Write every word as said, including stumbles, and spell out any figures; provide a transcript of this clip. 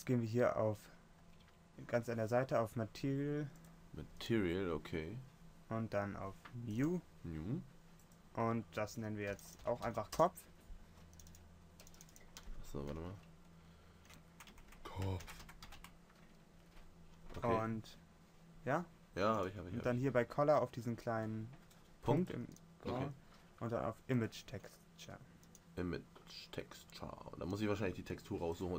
Jetzt gehen wir hier auf ganz an der Seite auf Material. Material, okay. Und dann auf New. New. Und das nennen wir jetzt auch einfach Kopf. Achso, warte mal. Kopf. Okay. Und ja? Ja, habe ich, habe ich. Und hab dann ich. hier bei Color auf diesen kleinen Punkt, Punkt im okay. Und dann auf Image Texture. Image Texture. Da muss ich wahrscheinlich die Textur raussuchen